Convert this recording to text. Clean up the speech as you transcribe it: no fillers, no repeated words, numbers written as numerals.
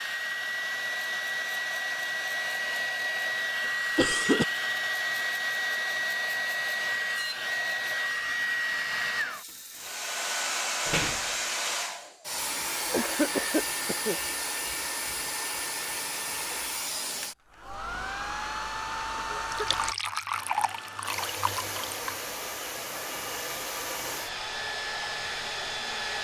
(no speech)